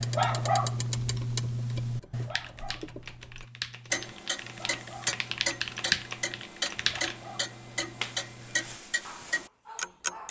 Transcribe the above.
(no speech)